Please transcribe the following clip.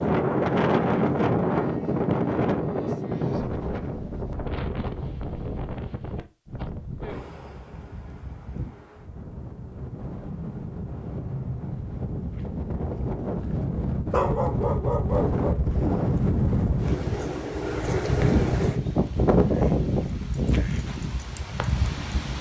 (no speech)